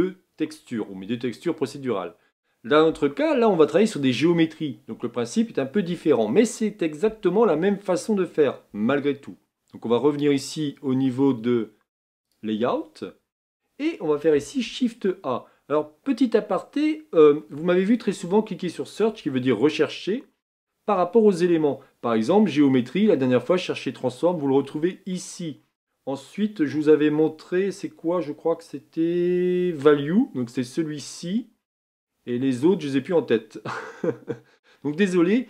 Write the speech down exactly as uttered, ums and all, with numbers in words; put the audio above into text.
textures. On met des textures procédurales. Dans notre cas, là, on va travailler sur des géométries. Donc le principe est un peu différent. Mais c'est exactement la même façon de faire, malgré tout. Donc on va revenir ici au niveau de Layout. Et on va faire ici Shift A. Alors, petit aparté, euh, vous m'avez vu très souvent cliquer sur Search, qui veut dire rechercher, par rapport aux éléments. Par exemple, géométrie, la dernière fois, chercher Transform, vous le retrouvez ici. Ensuite, je vous avais montré, c'est quoi? Je crois que c'était Value, donc c'est celui-ci. Et les autres, je ne les ai plus en tête. Donc désolé,